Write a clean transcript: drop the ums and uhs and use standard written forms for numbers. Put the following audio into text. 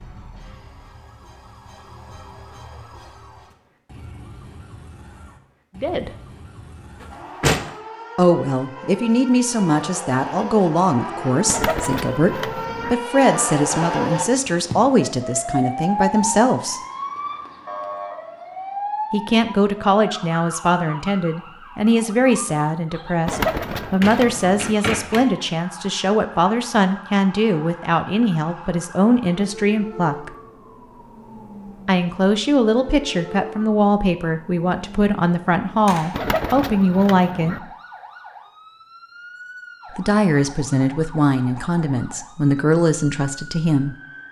Dead. Oh, well, if you need me so much as that, I'll go along, of course, said Gilbert. But Fred said his mother and sisters always did this kind of thing by themselves. He can't go to college now as father intended, and he is very sad and depressed. But mother says he has a splendid chance to show what father's son can do without any help but his own industry and pluck. I enclose you a little picture cut from the wallpaper we want to put on the front hall, hoping you will like it. The dyer is presented with wine and condiments when the girdle is entrusted to him.